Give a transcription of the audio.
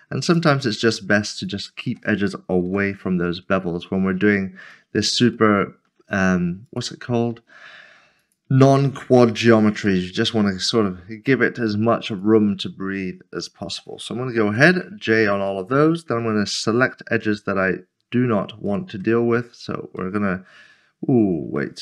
And sometimes it's just best to just keep edges away from those bevels when we're doing this super, what's it called? Non-quad geometry. You just want to sort of give it as much room to breathe as possible. So I'm going to go ahead, J on all of those. Then I'm going to select edges that I do not want to deal with. So we're going to, wait.